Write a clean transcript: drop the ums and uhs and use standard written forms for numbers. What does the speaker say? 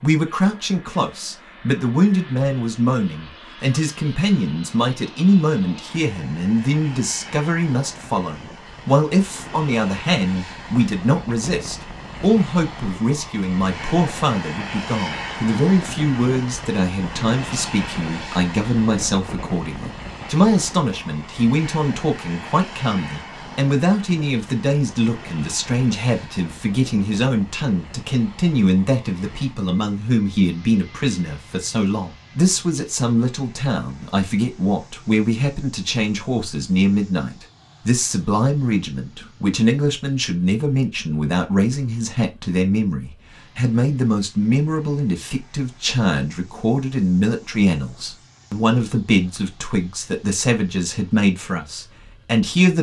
We were crouching close, but the wounded man was moaning, and his companions might at any moment hear him, and then discovery must follow. While if, on the other hand, we did not resist, all hope of rescuing my poor father would be gone. For the very few words that I had time for speaking, I governed myself accordingly. To my astonishment, he went on talking quite calmly, and without any of the dazed look and the strange habit of forgetting his own tongue to continue in that of the people among whom he had been a prisoner for so long. This was at some little town, I forget what, where we happened to change horses near midnight. This sublime regiment, which an Englishman should never mention without raising his hat to their memory, had made the most memorable and effective charge recorded in military annals. One of the beds of twigs that the savages had made for us, and here the